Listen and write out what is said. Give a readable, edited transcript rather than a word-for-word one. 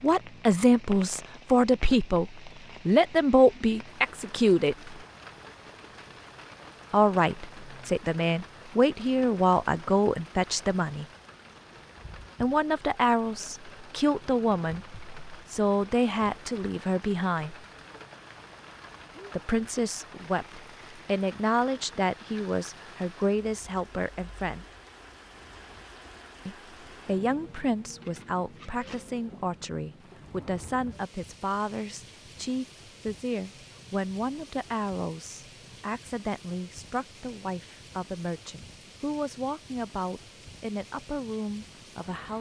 What examples for the people? Let them both be executed. All right, said the man. Wait here while I go and fetch the money. And one of the arrows killed the woman, so they had to leave her behind. The princess wept and acknowledged that he was her greatest helper and friend. A young prince was out practicing archery with the son of his father's chief vizier when one of the arrows accidentally struck the wife of a merchant who was walking about in an upper room of a house